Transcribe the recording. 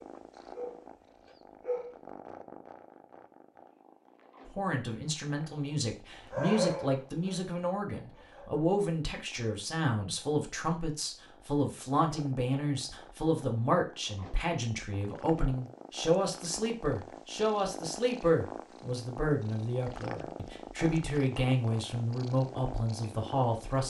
Torrent of instrumental music, music like the music of an organ, a woven texture of sounds, full of trumpets, full of flaunting banners, full of the march and pageantry of opening. "Show us the sleeper! Show us the sleeper!" was the burden of the uproar. Tributary gangways from the remote uplands of the hall thrust